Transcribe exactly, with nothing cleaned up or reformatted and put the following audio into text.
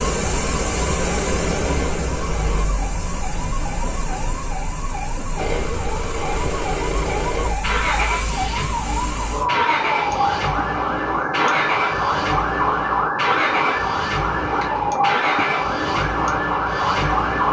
(no speech)